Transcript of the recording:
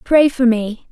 Pray for me.